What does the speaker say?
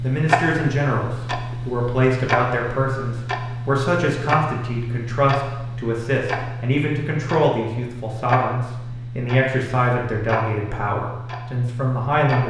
The ministers and generals who were placed about their persons were such as Constantine could trust to assist and even to control these youthful sovereigns in the exercise of their delegated power, since from the Highlanders